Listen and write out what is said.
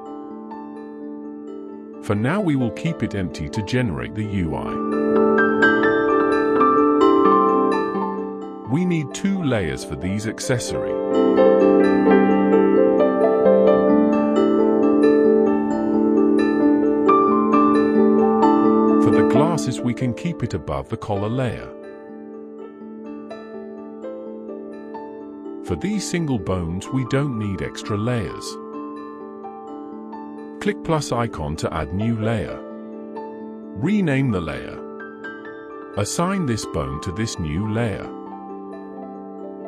For now, we will keep it empty to generate the UI. We need 2 layers for these accessories. For the glasses, we can keep it above the collar layer. For these single bones, we don't need extra layers. Click plus icon to add new layer. Rename the layer. Assign this bone to this new layer.